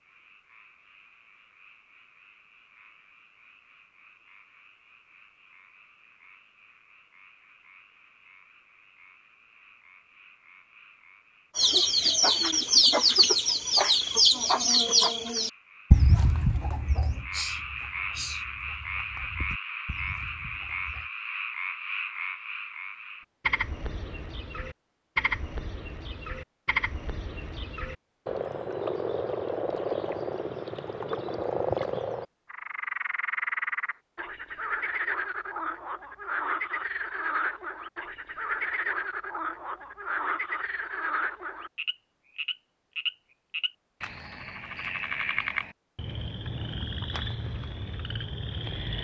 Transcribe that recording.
(no speech)